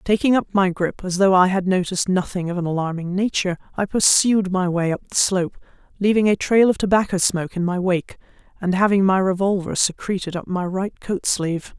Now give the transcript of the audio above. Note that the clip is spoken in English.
Taking up my grip as though I had noticed nothing of an alarming nature, I pursued my way up the slope, leaving a trail of tobacco smoke in my wake, and having my revolver secreted up my right coat sleeve.